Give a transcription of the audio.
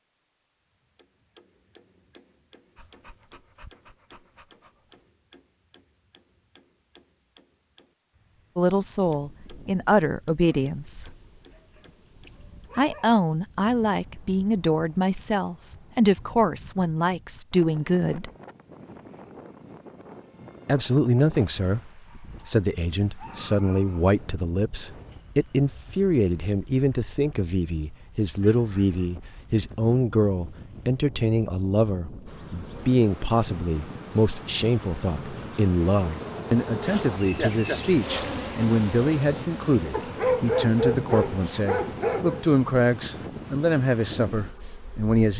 Little soul in utter obedience. I own I like being adored myself, and of course one likes doing good. Absolutely nothing, sir, said the agent, suddenly white to the lips. It infuriated him even to think of Vivi, his little Vivi, his own girl, entertaining a lover, being possibly, most shameful thought, in love. And attentively to this speech, and when Billy had concluded, he turned to the corporal and said, "Look to him, Craggs, and let him have his supper, and when he has